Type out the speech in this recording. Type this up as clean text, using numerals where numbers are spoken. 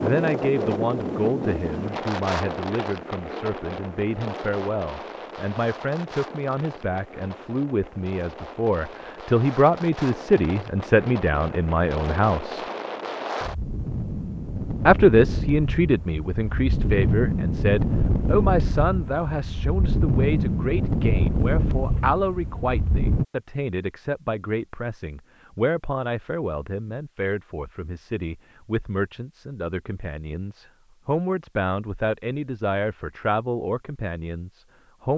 Then I gave the wand of gold to him whom I had delivered from the serpent, and bade him farewell. And my friend took me on his back and flew with me as before, till he brought me to the city and set me down in my own house. After this he entreated me with increased favour, and said, O my son, thou hast shown us the way to great gain, wherefore Allah requite thee. Obtained it except by great pressing. Whereupon I farewelled him, and fared forth from his city, with merchants and other companions, homewards bound, without any desire for travel or companions,